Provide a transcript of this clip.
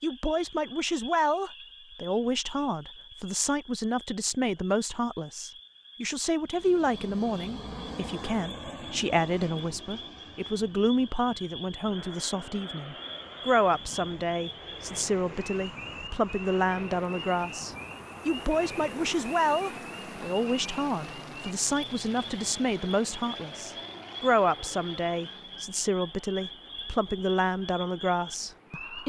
You boys might wish as well." They all wished hard, for the sight was enough to dismay the most heartless. "You shall say whatever you like in the morning, if you can," she added in a whisper. It was a gloomy party that went home through the soft evening. "Grow up some day," said Cyril bitterly, plumping the lamb down on the grass. "You boys might wish as well." They all wished hard, for the sight was enough to dismay the most heartless. "Grow up some day," said Cyril bitterly, plumping the lamb down on the grass.